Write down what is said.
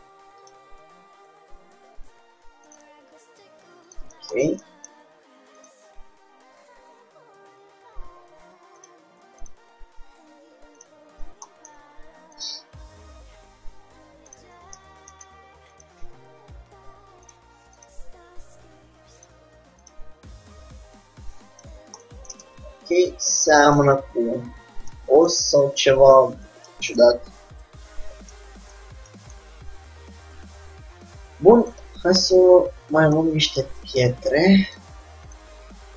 Okay. Okay, seamănă cu os sau ceva ciudat. Bun, hai să mai luăm niște pietre.